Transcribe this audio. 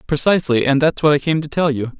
Precisely, and that's what I came to tell you.